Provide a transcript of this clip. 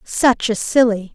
Such a silly.